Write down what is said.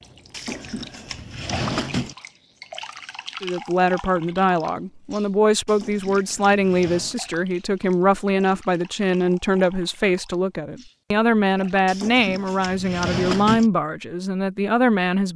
The latter part in the dialogue. When the boy spoke these words slightingly of his sister, he took him roughly enough by the chin and turned up his face to look at it. The other man a bad name arising out of your lime barges, and that the other man has